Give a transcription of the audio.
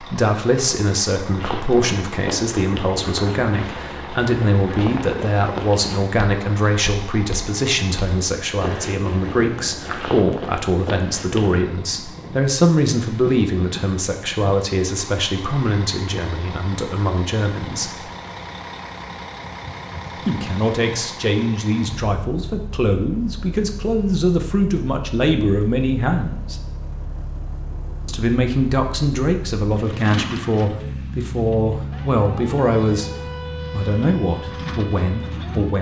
Doubtless, in a certain proportion of cases, the impulse was organic, and it may well be that there was an organic and racial predisposition to homosexuality among the Greeks, or, at all events, the Dorians. There is some reason for believing that homosexuality is especially prominent in Germany and among Germans. You cannot exchange these trifles for clothes, because clothes are the fruit of much labour of many hands. Must have been making ducks and drakes of a lot of cash before I was, I don't know what, or when.